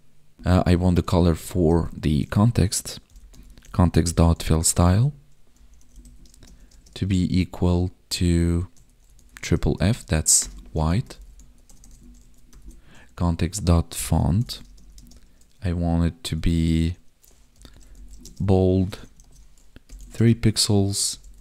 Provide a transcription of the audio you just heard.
I want the color for the context dot.fill style to be equal to FFF, that's white. Context.font, I want it to be bold, 3 pixels,